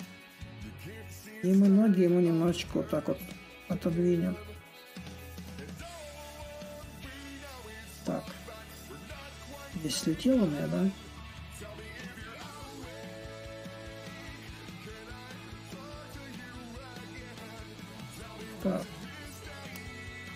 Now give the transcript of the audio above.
И мы ноги ему немножечко вот так вот отодвинем. Так. Здесь слетел у меня, да? Так.